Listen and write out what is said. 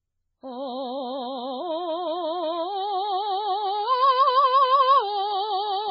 (no speech)